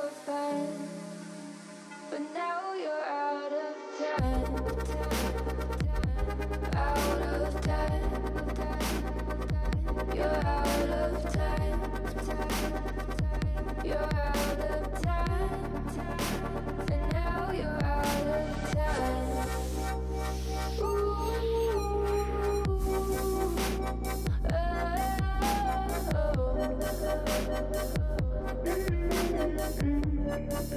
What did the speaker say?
But now you're out of time, out of time. You're out of time, you're out of time, and now you're out of time. Ooh, oh.